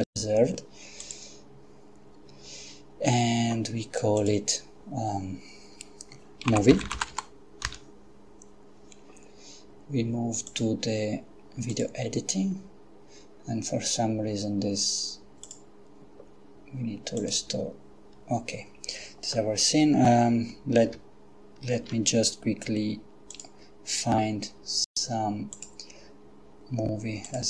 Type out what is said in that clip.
hazard, and we call it movie. We move to the video editing, and for some reason this we need to restore. Okay, this is our scene. Let me just quickly find some movie as